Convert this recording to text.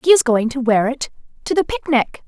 He is going to wear it to the picnic.